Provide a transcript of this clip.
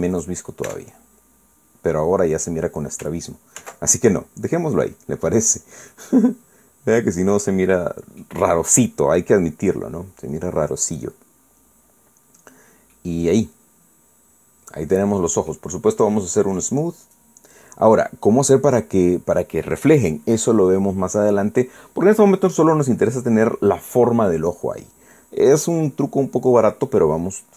menos visco todavía. Pero ahora ya se mira con estrabismo. Así que no, dejémoslo ahí, ¿le parece? Vea que si no se mira rarocito, hay que admitirlo, ¿no? Se mira rarocillo. Y ahí tenemos los ojos. Por supuesto vamos a hacer un smooth. Ahora, ¿cómo hacer para que reflejen? Eso lo vemos más adelante, porque en este momento solo nos interesa tener la forma del ojo ahí. Es un truco un poco barato, pero vamos